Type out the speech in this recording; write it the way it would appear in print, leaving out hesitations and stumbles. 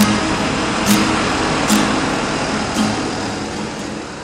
(no speech)